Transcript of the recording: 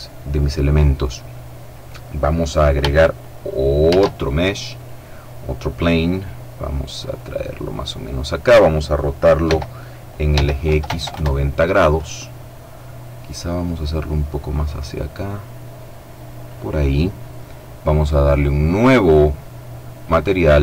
de mis elementos. Vamos a agregar otro mesh, otro plane. Vamos a traerlo más o menos acá. Vamos a rotarlo en el eje X 90 grados. Quizá vamos a hacerlo un poco más hacia acá, por ahí. Vamos a darle un nuevo material